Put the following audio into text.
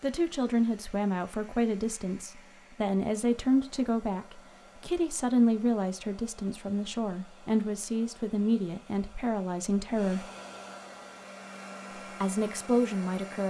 The two children had swam out for quite a distance. Then, as they turned to go back, Kitty suddenly realized her distance from the shore, and was seized with immediate and paralyzing terror. As an explosion might occur